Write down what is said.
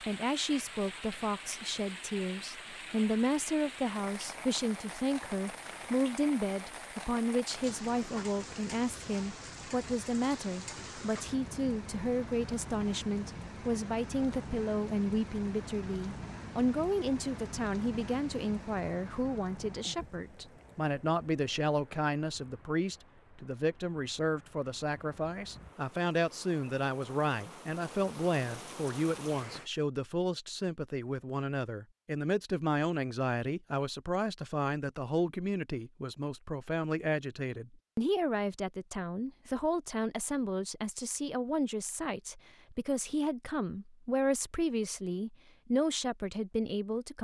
And as she spoke, the fox shed tears. And the master of the house, wishing to thank her, moved in bed, upon which his wife awoke and asked him what was the matter. But he too, to her great astonishment, was biting the pillow and weeping bitterly. On going into the town, he began to inquire who wanted a shepherd. Might it not be the shallow kindness of the priest to the victim reserved for the sacrifice? I found out soon that I was right, and I felt glad, for you at once showed the fullest sympathy with one another. In the midst of my own anxiety, I was surprised to find that the whole community was most profoundly agitated. When he arrived at the town, the whole town assembled as to see a wondrous sight, because he had come, whereas previously no shepherd had been able to come.